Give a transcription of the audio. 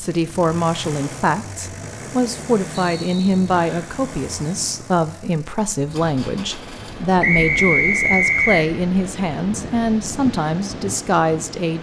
capacity for marshalling facts was fortified in him by a copiousness of impressive language that made juries as clay in his hands and sometimes disguised a